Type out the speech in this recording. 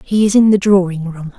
He is in the drawing room.